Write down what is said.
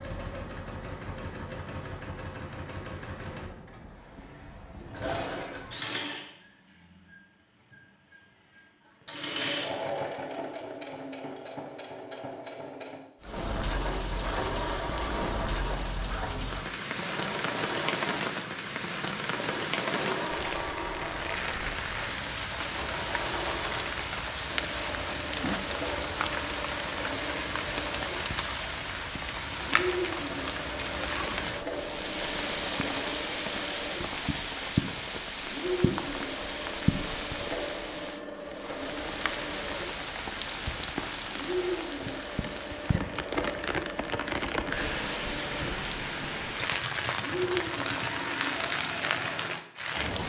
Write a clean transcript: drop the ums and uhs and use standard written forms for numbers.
(no speech)